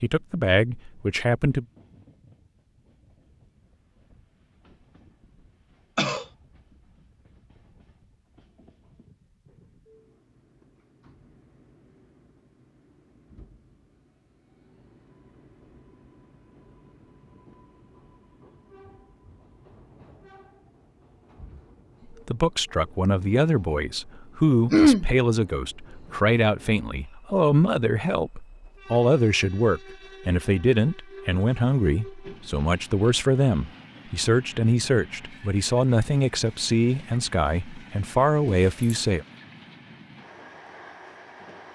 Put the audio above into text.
He took the bag, which happened to... The book struck one of the other boys, who, as pale as a ghost, cried out faintly, "Oh, Mother, help!" All others should work, and if they didn't, and went hungry, so much the worse for them. He searched and he searched, but he saw nothing except sea and sky, and far away a few sails.